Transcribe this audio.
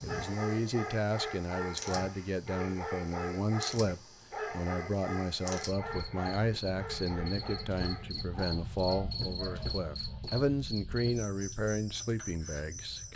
It was no easy task, and I was glad to get down with only one slip when I brought myself up with my ice axe in the nick of time to prevent a fall over a cliff. Evans and Crean are repairing sleeping bags.